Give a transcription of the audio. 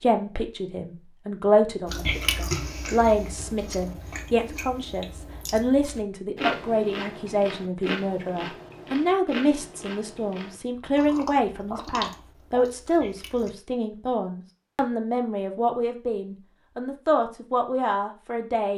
Jem pictured him and gloated on the picture, lying smitten, yet conscious, and listening to the upbraiding accusation of his murderer. And now the mists and the storms seemed clearing away from his path, though it still was full of stinging thorns. And the memory of what we have been, and the thought of what we are, for a day